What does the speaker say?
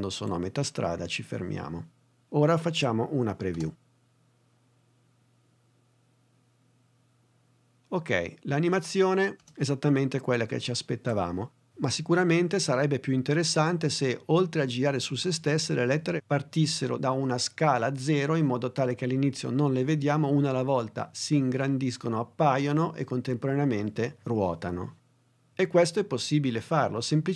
Quando sono a metà strada ci fermiamo. Ora facciamo una preview. Ok, l'animazione è esattamente quella che ci aspettavamo, ma sicuramente sarebbe più interessante se, oltre a girare su se stesse, le lettere partissero da una scala 0 in modo tale che all'inizio non le vediamo, una alla volta si ingrandiscono, appaiono e contemporaneamente ruotano. E questo è possibile farlo, semplicemente